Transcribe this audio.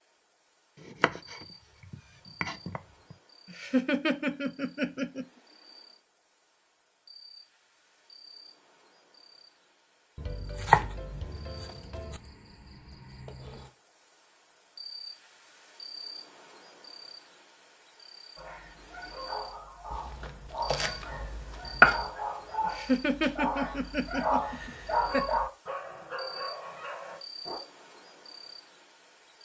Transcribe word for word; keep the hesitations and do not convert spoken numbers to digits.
(no speech)